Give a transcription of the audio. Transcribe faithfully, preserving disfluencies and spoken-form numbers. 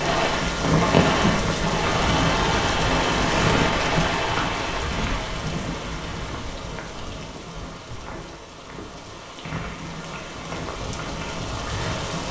(no speech)